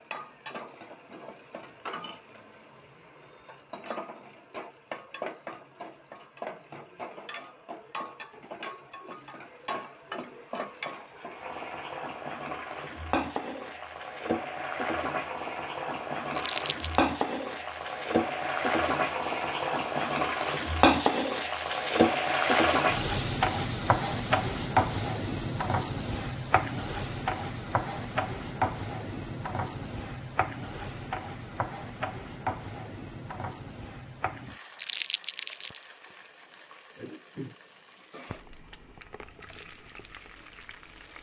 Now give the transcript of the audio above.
(no speech)